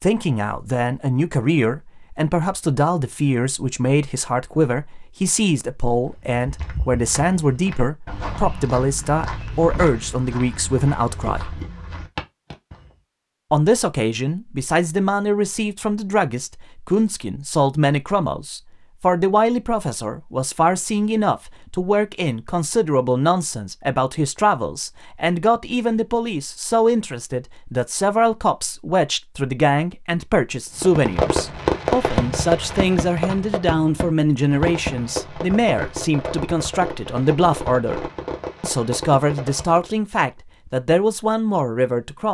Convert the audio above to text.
Thinking out, then, a new career, and perhaps to dull the fears which made his heart quiver, he seized a pole and, where the sands were deeper, propped the ballista or urged on the Greeks with an outcry. On this occasion, besides the money received from the druggist, Coonskin sold many chromos, for the wily professor was far-seeing enough to work in considerable nonsense about his travels, and got even the police so interested that several cops wedged through the gang and purchased souvenirs. Often such things are handed down for many generations. The mare seemed to be constructed on the bluff order. Also discovered the startling fact that there was one more river to cross.